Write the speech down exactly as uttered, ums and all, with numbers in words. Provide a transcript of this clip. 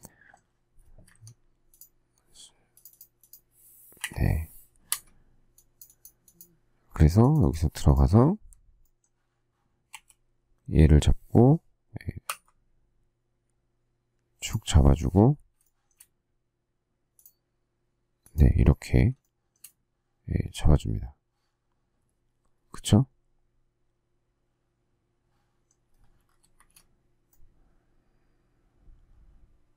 네. 그래서 여기서 들어가서 얘를 잡고 축 잡아주고 네, 이렇게 잡아줍니다. 그쵸?